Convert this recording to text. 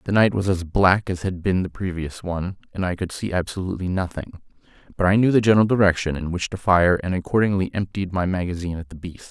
The night was as black as had been the previous one, and I could see absolutely nothing. But I knew the general direction in which to fire and accordingly emptied my magazine at the beast.